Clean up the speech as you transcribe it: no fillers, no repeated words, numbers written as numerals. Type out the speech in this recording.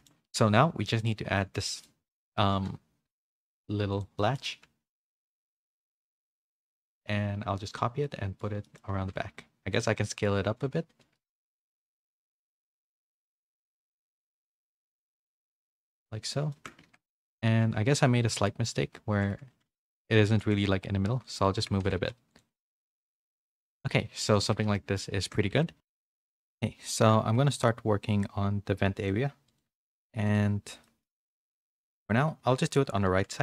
So now we just need to add this little latch. And I'll just copy it and put it around the back. I guess I can scale it up a bit. Like so. And I guess I made a slight mistake where it isn't really like in the middle. So I'll just move it a bit. Okay, so something like this is pretty good. Okay, so I'm going to start working on the vent area. And for now, I'll just do it on the right side.